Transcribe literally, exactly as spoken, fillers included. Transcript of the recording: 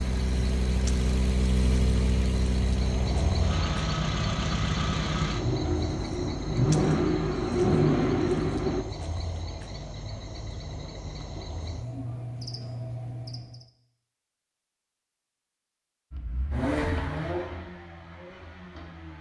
(no speech)